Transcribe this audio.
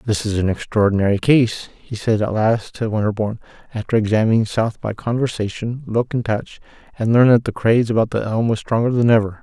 "This is an extraordinary case," he said at last to Winterbourne, after examining South by conversation, look, and touch, and learned that the craze about the elm was stronger than ever.